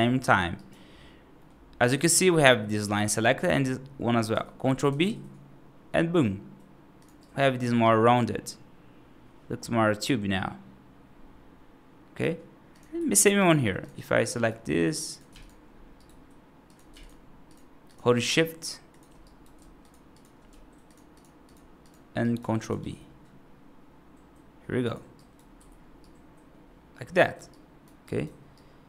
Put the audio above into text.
same time. As you can see, we have this line selected and this one as well. Ctrl B and boom, we have this more rounded, looks more tube now. Okay, and the same one here. If I select this, hold Shift and Ctrl B, here we go, like that. Okay,